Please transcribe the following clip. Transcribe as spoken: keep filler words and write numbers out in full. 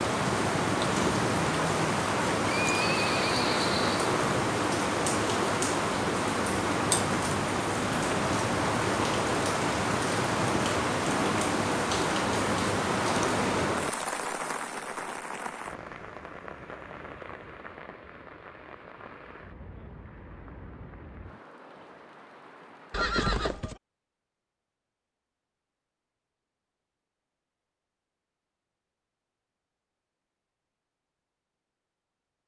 (no speech)